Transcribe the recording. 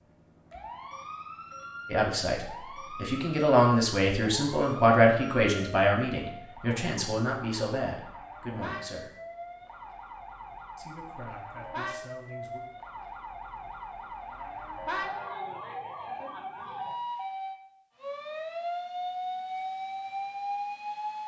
Out of sight. If you can get along this way through simple and quadratic equations by our meeting, your chance will not be so bad. Good morning, sir. See the crack at which soundings would...